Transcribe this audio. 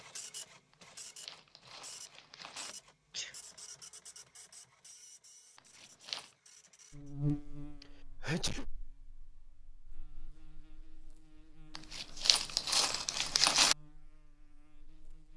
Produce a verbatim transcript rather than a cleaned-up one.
(no speech)